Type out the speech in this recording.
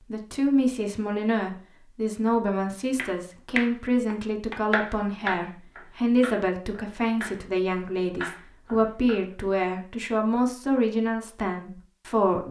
The two Mrs. Molyneux, this nobleman's sisters, came presently to call upon her, and Isabel took a fancy to the young ladies, who appeared to her to show a most original stamp, for